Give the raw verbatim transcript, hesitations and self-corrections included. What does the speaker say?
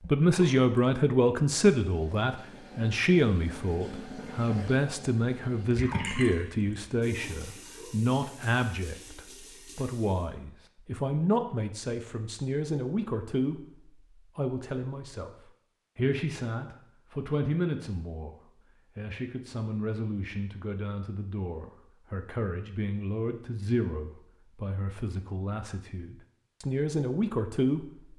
But Missus Yeobright had well considered all that, and she only thought how best to make her visit appear to Eustacia not abject, but wise. If I'm not made safe from sneers in a week or two, I will tell him myself. Here she sat for twenty minutes or more, ere she could summon resolution to go down to the door, her courage being lowered to zero by her physical lassitude. Sneers in a week or two,